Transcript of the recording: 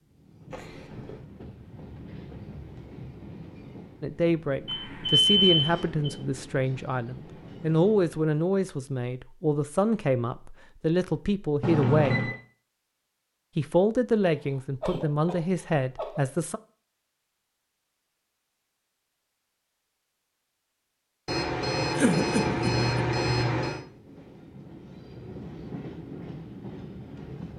At daybreak, to see the inhabitants of this strange island, and always when a noise was made, or the sun came up, the little people hid away. He folded the leggings and put them under his head as the sun.